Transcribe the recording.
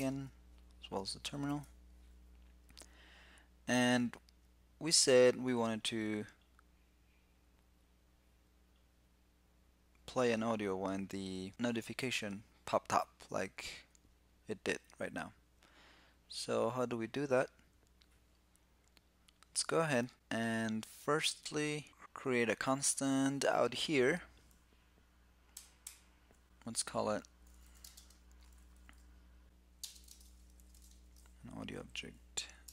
again, as well as the terminal. And we said we wanted to play an audio when the notification popped up like it did right now. So how do we do that? Let's go ahead and firstly create a constant out here. Let's call it an audio object